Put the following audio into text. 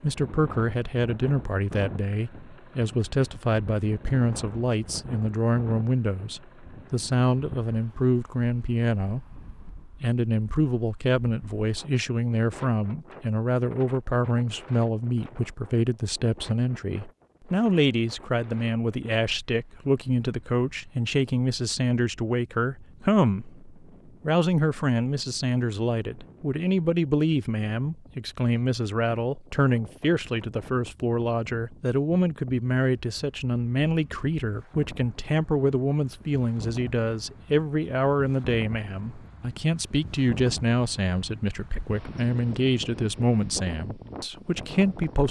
Mr. Perker had had a dinner party that day, as was testified by the appearance of lights in the drawing-room windows, the sound of an improved grand piano, and an improvable cabinet voice issuing therefrom, and a rather overpowering smell of meat which pervaded the steps and entry. "Now, ladies," cried the man with the ash-stick, looking into the coach and shaking Mrs. Sanders to wake her, "come!" Rousing her friend, Mrs. Sanders lighted. "Would anybody believe, ma'am," exclaimed Mrs. Rattle, turning fiercely to the first-floor lodger, "that a woman could be married to such an unmanly creetur, which can tamper with a woman's feelings as he does, every hour in the day, ma'am?" "I can't speak to you just now, Sam," said Mr. Pickwick. "I am engaged at this moment, Sam." "Which can't be postponed